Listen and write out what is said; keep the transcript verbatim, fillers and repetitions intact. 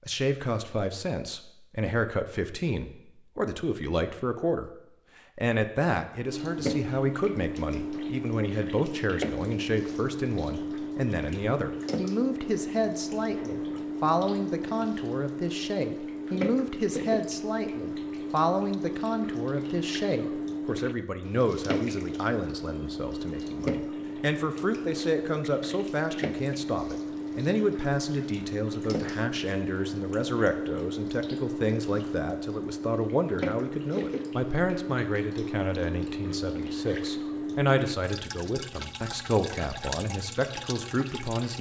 A shave cost five cents, and a haircut fifteen, or the two if you liked, for a quarter. And at that, it is hard to see how he could make money, even when he had both chairs going and shaved first in one and then in the other. He moved his head slightly, following the contour of this shape. He moved his head slightly, following the contour of this shape. Of course, everybody knows how easily islands lend themselves to making money. And for fruit, they say it comes up so fast you can't stop it. And then he would pass into details about the hash-enders and the resurrectos and technical things like that till it was thought a wonder how he could know it. My parents migrated to Canada in eighteen seventy-six, and I decided to go with them. Black skull cap on and his spectacles drooped upon his